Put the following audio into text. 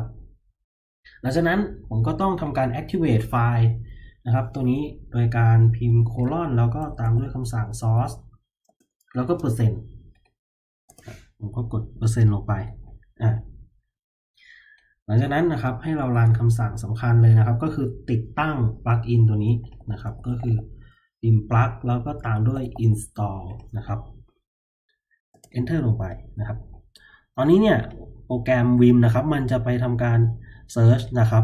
หลังจากนั้นผมก็ต้องทำการ activate ไฟล์นะครับตัวนี้โดยการพิมพ์โคลอนแล้วก็ตามด้วยคำสั่ง source แล้วก็%ผมก็กด%ลงไปหลังจากนั้นนะครับให้เรารันคำสั่งสำคัญเลยนะครับก็คือติดตั้ง plugin ตัวนี้นะครับก็คือพิมพ์ plug แล้วก็ตามด้วย install นะครับ enter ลงไปนะครับตอนนี้เนี่ยโปรแกรม Vim นะครับมันจะไปทำการ search นะครับ